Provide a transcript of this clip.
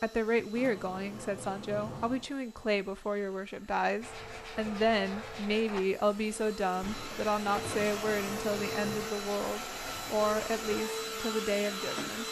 At the rate we are going, said Sancho, I'll be chewing clay before your worship dies, and then, maybe, I'll be so dumb that I'll not say a word until the end of the world, or, at least, till the day of judgment.